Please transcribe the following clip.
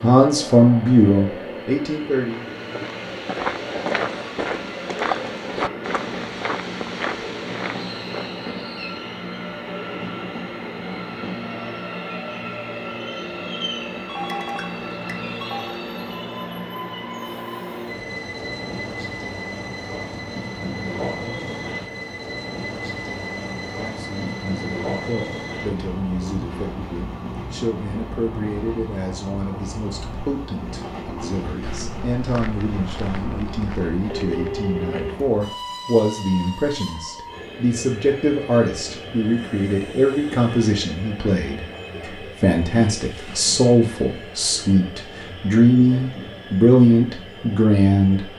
Hans von Bülow, 1830. They told me his effectively showed me and appropriated it as one of his most potent auxiliaries. Anton Rubinstein, 1830 to 1894, was the impressionist, the subjective artist who recreated every composition he played. Fantastic, soulful, sweet, dreamy, brilliant, grand,